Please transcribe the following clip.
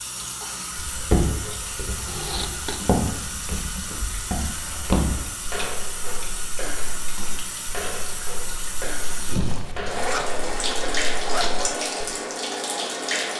(no speech)